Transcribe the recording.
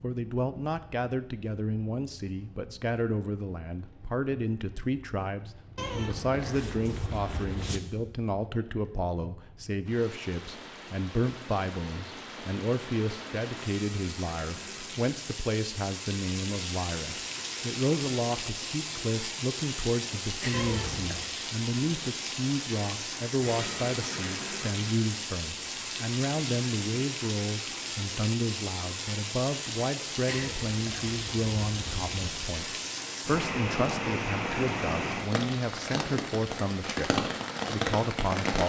For they dwelt not gathered together in one city, but scattered over the land, parted into 3 tribes. And besides the drink offerings they built an altar to Apollo, saviour of ships, and burnt thigh-bones. And Orpheus dedicated his lyre, whence the place has the name of Lyra. It rose aloft a steep cliff, looking towards the Bithynian sea, and beneath its smooth rocks, ever washed by the sea, bamboos burnt. And round them the waves roll and thunders loud, but above, wide-spreading plane trees grow on the topmost point. First entrust the attempt to a dove. When ye have sent her forth from the ship, be called upon Apollo